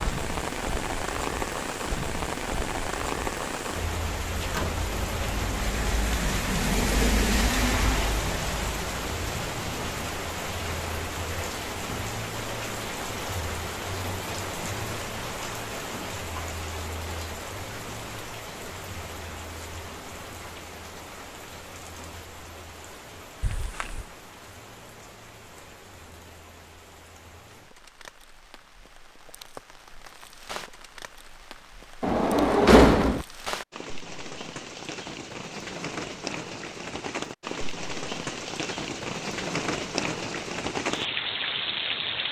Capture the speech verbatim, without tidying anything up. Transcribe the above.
(no speech)